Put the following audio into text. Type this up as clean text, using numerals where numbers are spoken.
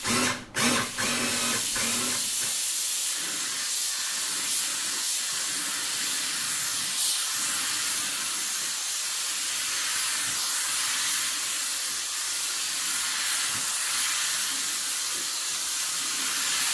(no speech)